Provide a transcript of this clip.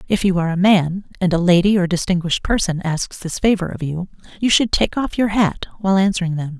If you are a man, and a lady or distinguished person asks this favor of you, you should take off your hat while answering them.